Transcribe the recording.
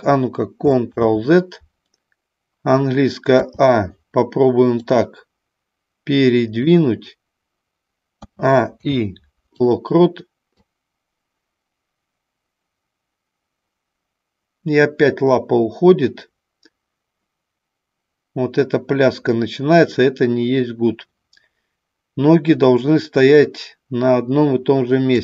А ну-ка, Ctrl-Z. Английское А попробуем так передвинуть. А и локрот. И опять лапа уходит. Вот эта пляска начинается. Это не есть good. Ноги должны стоять на одном и том же месте.